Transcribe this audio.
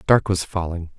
Dark was falling.